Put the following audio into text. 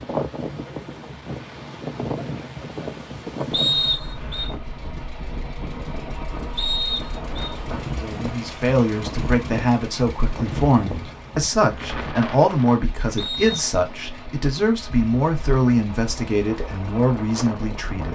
These failures to break the habit so quickly formed. As such, and all the more because it is such, it deserves to be more thoroughly investigated and more reasonably treated.